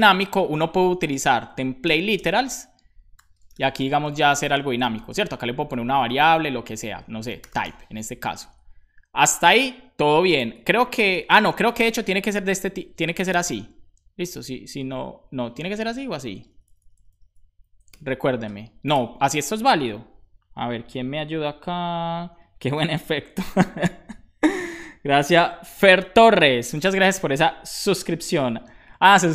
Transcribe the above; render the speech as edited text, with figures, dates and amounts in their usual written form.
dinámico, uno puede utilizar template literals y aquí, digamos, ya hacer algo dinámico, ¿cierto? Acá le puedo poner una variable, lo que sea, no sé, type en este caso. Hasta ahí, todo bien. Creo que, no, creo que de hecho tiene que ser de este tipo, tiene que ser así. Listo, si no, tiene que ser así o así. Recuérdeme. No, así esto es válido. A ver, ¿quién me ayuda acá? Qué buen efecto. Gracias, Fer Torres. Muchas gracias por esa suscripción.